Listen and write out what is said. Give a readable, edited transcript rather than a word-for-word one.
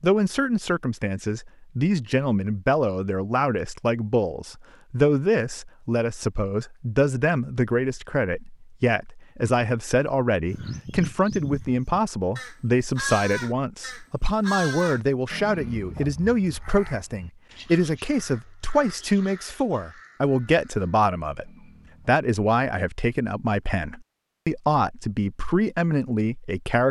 though in certain circumstances these gentlemen bellow their loudest like bulls, though this, let us suppose, does them the greatest credit, yet, as I have said already, confronted with the impossible, they subside at once. Upon my word, they will shout at you. It is no use protesting. It is a case of twice 2 makes 4. I will get to the bottom of it. That is why I have taken up my pen. He ought to be preeminently a character